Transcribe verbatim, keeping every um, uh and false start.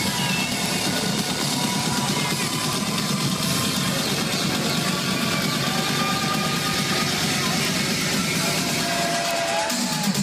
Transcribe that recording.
(no speech)